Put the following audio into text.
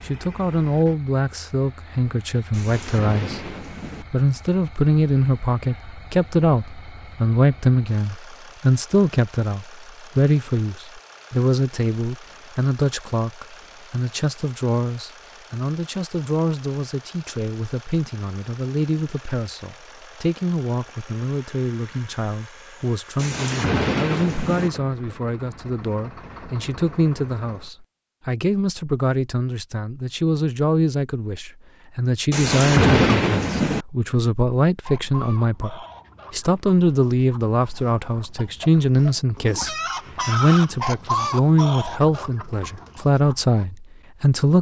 She took out an old black silk handkerchief and wiped her eyes, but instead of putting it in her pocket, kept it out, and wiped them again, and still kept it out, ready for use. There was a table, and a Dutch clock, and a chest of drawers, and on the chest of drawers there was a tea tray with a painting on it of a lady with a parasol, taking a walk with a military-looking child who was trundling along. I was in Pagadi's arms before I got to the door, and she took me into the house. I gave Mr. Pagadi to understand that she was as jolly as I could wish, and that she desired my confidence, which was a polite fiction on my part. He stopped under the lee of the lobster outhouse to exchange an innocent kiss, and went into breakfast glowing with health and pleasure, flat outside, and to look